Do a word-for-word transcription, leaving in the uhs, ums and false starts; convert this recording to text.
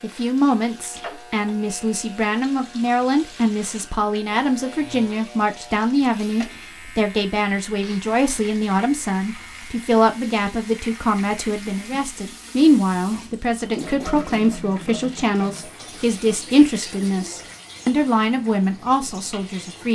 A few moments, and Miss Lucy Branham of Maryland and Missus Pauline Adams of Virginia marched down the avenue, their gay banners waving joyously in the autumn sun, to fill up the gap of the two comrades who had been arrested. Meanwhile, the president could proclaim through official channels his disinterestedness. Under line of women, also soldiers of freedom.